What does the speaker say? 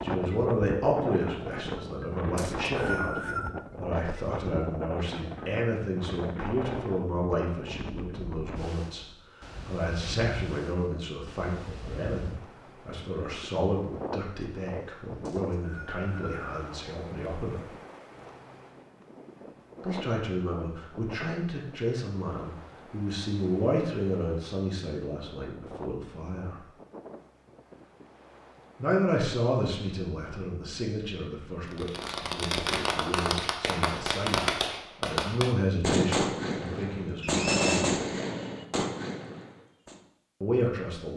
She was one of the ugliest vessels that ever left the shipyard, but I thought I'd never seen anything so beautiful in my life as she looked in those moments, and I had exceptionally never been so thankful for anything as for her solid, dirty deck with willing and kindly hands helping me up in it. Please try to remember, we tried to trace a man who was seen loitering around Sunnyside last night before the fire. Now that I saw the Smeaton letter and the signature of the first witness I had no hesitation in thinking this was a way across the